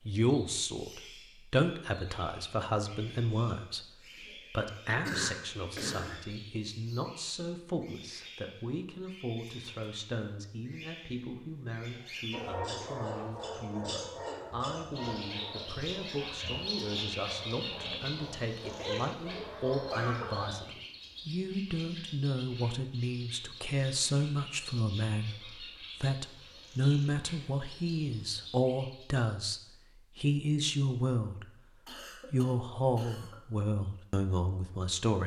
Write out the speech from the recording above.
Your sort don't advertise for husband and wives, but our section of society is not so faultless that we can afford to throw stones even at people who marry through a matrimonial bureau. I believe the prayer book strongly urges us not to undertake it lightly or unadvisedly. You don't know what it means to care so much for a man that no matter what he is or does, he is your world, your whole world. Going on with my story.